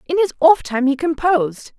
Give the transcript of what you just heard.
In his off time he composed.